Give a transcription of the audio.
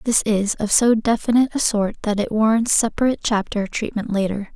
This is of so definite a sort that it warrants separate chapter treatment later.